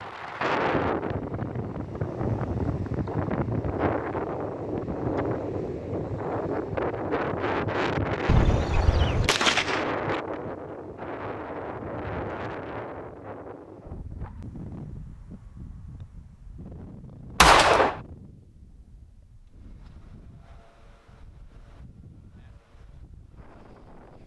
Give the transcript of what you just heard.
(no speech)